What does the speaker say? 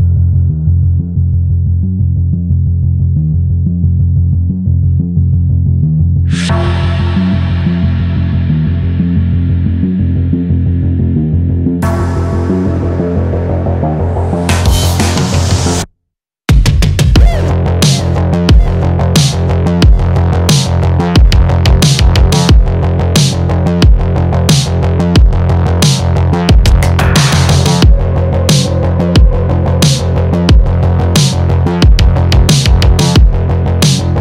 (no speech)